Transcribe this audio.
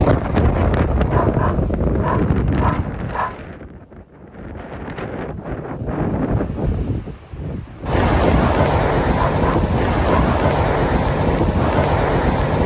(no speech)